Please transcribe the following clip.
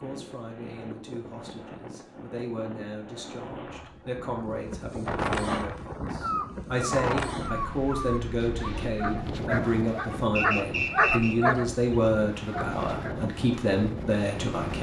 Caused Friday and the 2 hostages, but they were now discharged, their comrades having performed their promise. I say, I caused them to go to the cave and bring up the 5 men, immune as they were to the power, and keep them there till I came.